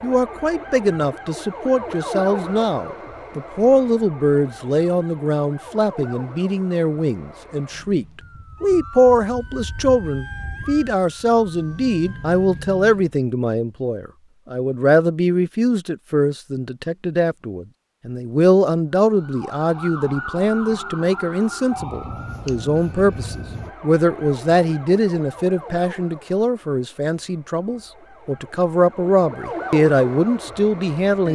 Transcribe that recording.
You are quite big enough to support yourselves now." The poor little birds lay on the ground flapping and beating their wings, and shrieked, "We poor helpless children, feed ourselves indeed. I will tell everything to my employer. I would rather be refused at first than detected afterward, and they will undoubtedly argue that he planned this to make her insensible for his own purposes, whether it was that he did it in a fit of passion to kill her for his fancied troubles, or to cover up a robbery. Yet I wouldn't still be handling